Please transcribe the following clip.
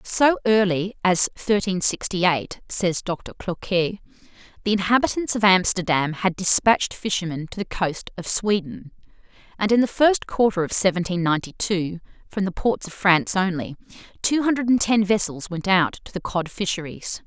So early as 1368, says Dr. Cloquet, the inhabitants of Amsterdam had dispatched fishermen to the coast of Sweden, and in the first quarter of 1792, from the ports of France only, 210 vessels went out to the cod fisheries.